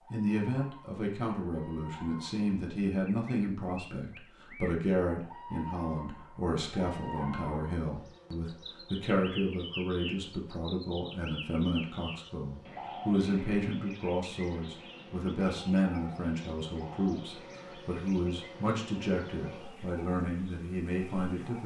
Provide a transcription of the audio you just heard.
In the event of a counter-revolution, it seemed that he had nothing in prospect but a garret in Holland or a scaffold on Tower Hill, with the character of a courageous but prodigal and effeminate coxcomb, who was impatient to cross swords with the best men in the French household troops, but who was much dejected by learning that he may find it difficult